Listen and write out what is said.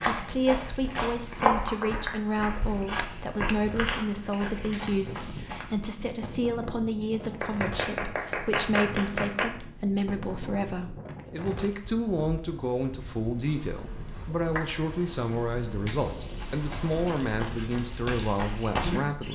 His clear, sweet voice seemed to reach and rouse all that was noblest in the souls of these youths, and to set a seal upon the years of comradeship which made them sacred and memorable forever. It will take too long to go into full detail, but I will shortly summarize the result. And the small romance begins to revolve rapidly.